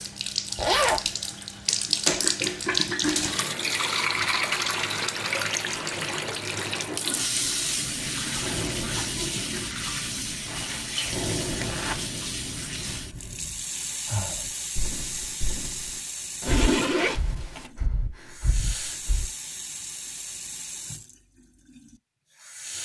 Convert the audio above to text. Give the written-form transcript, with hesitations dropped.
(no speech)